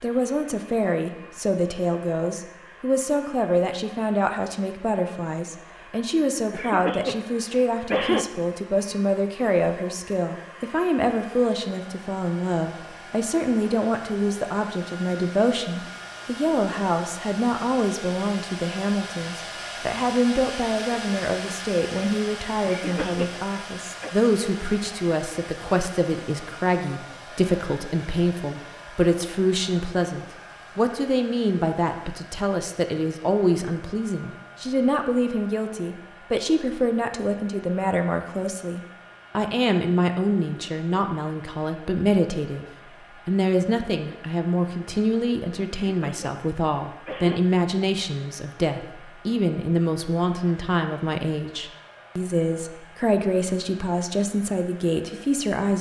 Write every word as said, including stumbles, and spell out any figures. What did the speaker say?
There was once a fairy, so the tale goes, who was so clever that she found out how to make butterflies, and she was so proud that she flew straight off to Peaceful to boast to Mother Carey of her skill. If I am ever foolish enough to fall in love, I certainly don't want to lose the object of my devotion. The yellow house had not always belonged to the Hamiltons, but had been built by a governor of the state when he retired from public office. Those who preach to us that the quest of it is craggy, difficult, and painful, but its fruition pleasant. What do they mean by that but to tell us that it is always unpleasing? She did not believe him guilty, but she preferred not to look into the matter more closely. I am, in my own nature, not melancholic, but meditative, and there is nothing I have more continually entertained myself withal than imaginations of death, even in the most wanton time of my age. "Is," cried Grace as she paused just inside the gate to feast her eyes